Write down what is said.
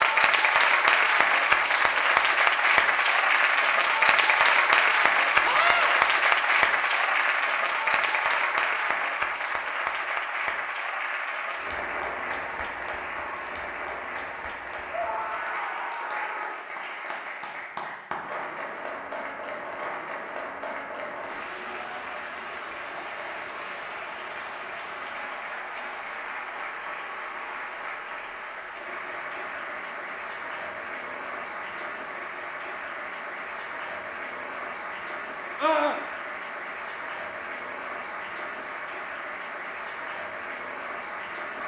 (no speech)